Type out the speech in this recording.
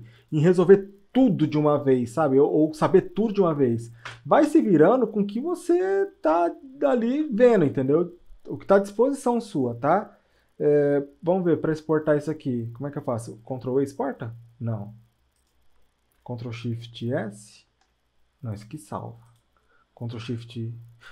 em resolver tudo de uma vez, sabe? Ou saber tudo de uma vez. Vai se virando com o que você tá ali vendo, entendeu? O que tá à disposição sua, tá? Vamos ver, para exportar isso aqui, como é que eu faço? Ctrl E exporta? Não. Ctrl Shift S? Não, isso aqui salva. Ctrl Shift...